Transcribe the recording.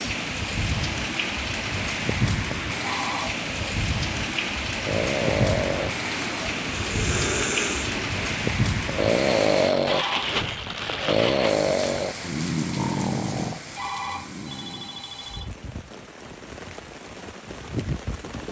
(no speech)